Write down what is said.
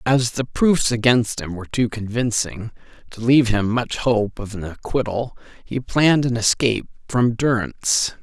as the proofs against him were too convincing to leave him much hope of an acquittal, he planned an escape from durance.